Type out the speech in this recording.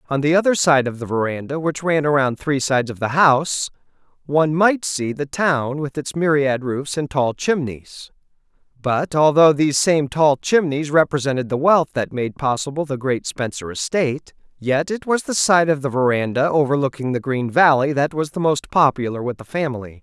On the other side of the veranda, which ran around 3 sides of the house, one might see the town with its myriad roofs and tall chimneys. But although these same tall chimneys represented the wealth that made possible the great Spencer estate, yet it was the side of the veranda overlooking the green valley that was the most popular with the family.